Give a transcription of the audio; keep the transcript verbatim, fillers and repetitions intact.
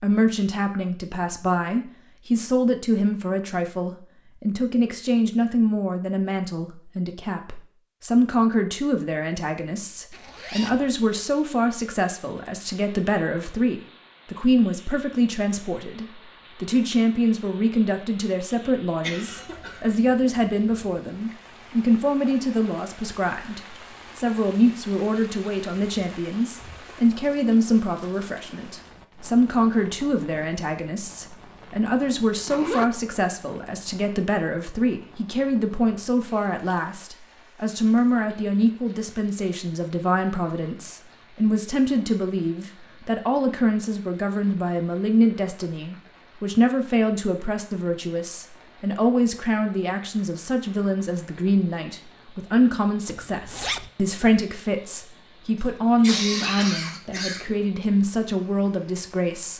A merchant happening to pass by, he sold it to him for a trifle, and took in exchange nothing more than a mantle and a cap. Some conquered two of their antagonists, and others were so far successful as to get the better of three. The Queen was perfectly transported. The two champions were reconducted to their separate lodges, as the others had been before them, in conformity to the laws prescribed. Several mutes were ordered to wait on the champions, and carry them some proper refreshment. Some conquered two of their antagonists, and others were so far successful as to get the better of three. He carried the point so far at last, as to murmur at the unequal dispensations of divine providence, and was tempted to believe that all occurrences were governed by a malignant destiny, which never failed to oppress the virtuous, and always crowned the actions of such villains as the Green Knight with uncommon success. In his frantic fits, he put on the dream Amen that had created him such a world of disgrace,